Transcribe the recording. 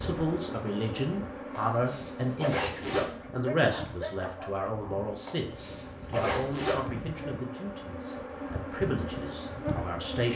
principles of religion, honor, and industry, and the rest was left to our own moral sense, to our own comprehension of the duties and privileges of our station.